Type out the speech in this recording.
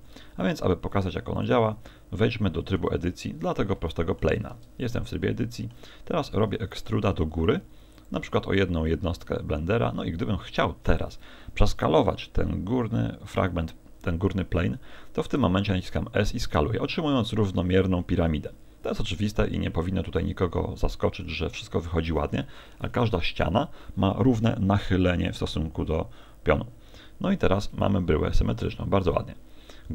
A więc, aby pokazać, jak ono działa, wejdźmy do trybu edycji dla tego prostego plane'a. Jestem w trybie edycji. Teraz robię ekstruda do góry, na przykład o 1 jednostkę Blendera. No i gdybym chciał teraz przeskalować ten górny fragment, ten górny plane, to w tym momencie naciskam S i skaluję, otrzymując równomierną piramidę. To jest oczywiste i nie powinno tutaj nikogo zaskoczyć, że wszystko wychodzi ładnie, a każda ściana ma równe nachylenie w stosunku do pionu. No i teraz mamy bryłę symetryczną, bardzo ładnie.